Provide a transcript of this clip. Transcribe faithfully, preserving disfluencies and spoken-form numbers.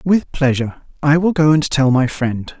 With pleasure. I will go and tell my friend.